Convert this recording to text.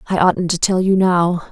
I oughtn't to tell you now,